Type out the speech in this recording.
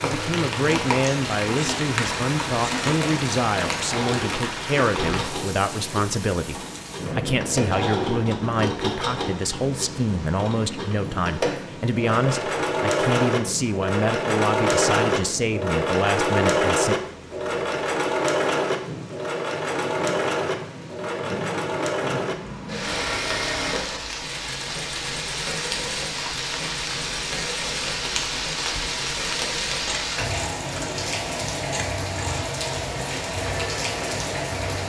became a great man by listing his unthought, hungry desire for someone to take care of him without responsibility. I can't see how your brilliant mind concocted this whole scheme in almost no time. And to be honest, I can't even see why Medical Lobby decided to save me at the last minute and say...